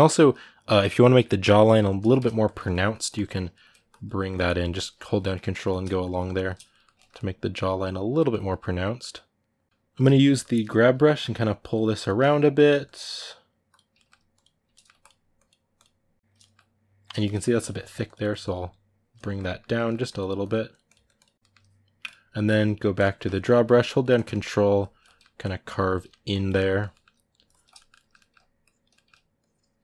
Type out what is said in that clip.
Also, if you want to make the jawline a little bit more pronounced, you can bring that in. Just hold down Control and go along there to make the jawline a little bit more pronounced. I'm going to use the grab brush and kind of pull this around a bit. And you can see that's a bit thick there, so I'll bring that down just a little bit. And then go back to the draw brush, hold down Control, kind of carve in there.